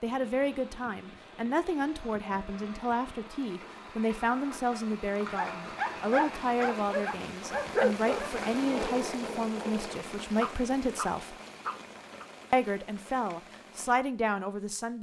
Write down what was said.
They had a very good time, and nothing untoward happened until after tea, when they found themselves in the berry garden, a little tired of all their games, and ripe for any enticing form of mischief which might present itself. Staggered and fell, sliding down over the sun